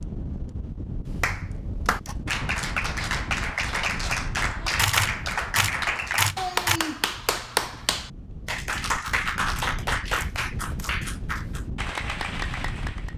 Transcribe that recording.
(no speech)